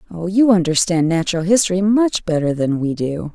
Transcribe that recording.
Oh, you understand natural history much better than we do.